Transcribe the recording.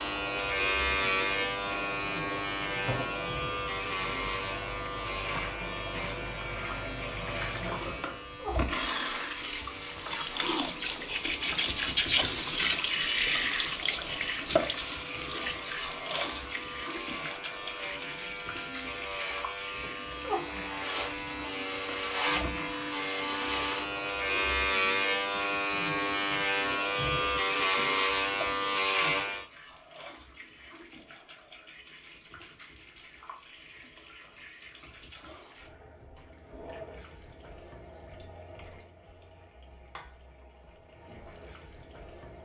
(no speech)